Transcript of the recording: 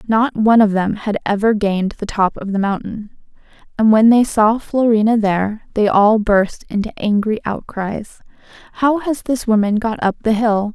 Not one of them had ever gained the top of the mountain, and when they saw Florina there, they all burst into angry outcries. "How has this woman got up the hill